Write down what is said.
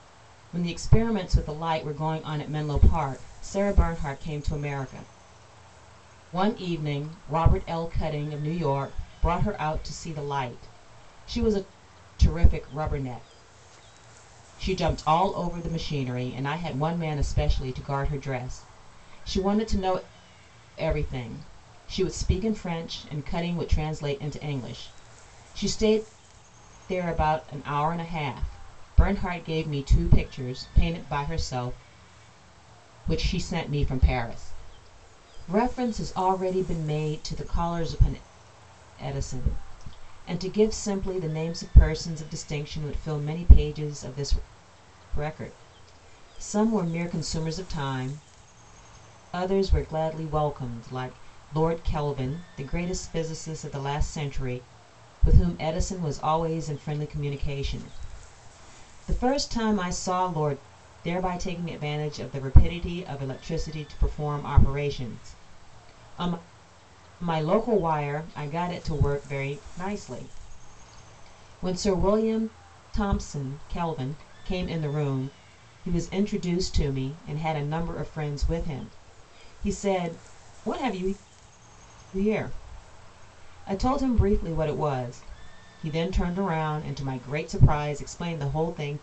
When the experiments with the light were going on at Menlo Park, Sarah Bernhardt came to America. One evening, Robert L. Cutting of New York brought her out to see the light. She was a terrific rubberneck. She jumped all over the machinery, and I had one man especially to guard her dress. She wanted to know everything. She would speak in French, and Cutting would translate into English. She stayed there about an hour and a half. Bernhardt gave me 2 pictures, painted by herself, which she sent me from Paris. Reference has already been made to the callers upon Edison, and to give simply the names of persons of distinction would fill many pages of this record. Some were mere consumers of time. Others were gladly welcomed, like Lord Kelvin, the greatest physicist of the last century, with whom Edison was always in friendly communication. The first time I saw Lord, thereby taking advantage of the rapidity of electricity to perform operations. On my local wire, I got it to work very nicely. When Sir William Thomson Kelvin came in the room, he was introduced to me and had a number of friends with him. He said, "What have you here?" I told him briefly what it was. He then turned around and, to my great surprise, explained the whole thing